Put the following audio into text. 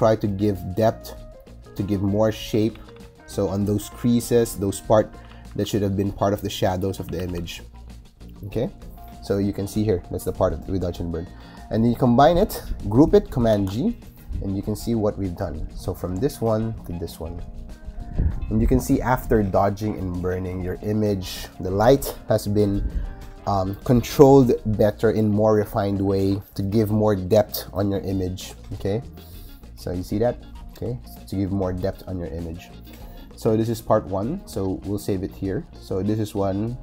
try to give depth, to give more shape. So on those creases, those part that should have been part of the shadows of the image. Okay, so you can see here, that's the part of the reduction burn. And then you combine it, group it, Command G, and you can see what we've done. So from this one to this one. And you can see after dodging and burning, your image, the light has been controlled better in more refined way to give more depth on your image. Okay, so you see that? Okay, to give more depth on your image. So this is part 1, so we'll save it here. So this is one